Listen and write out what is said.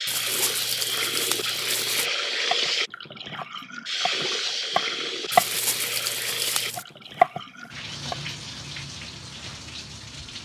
(no speech)